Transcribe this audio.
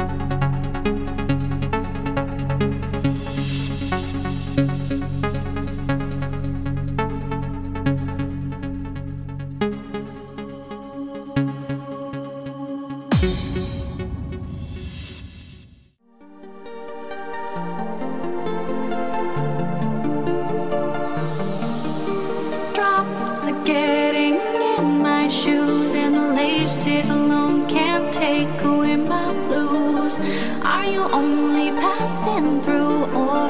Laces alone can't take away my blues. Are you only passing through, or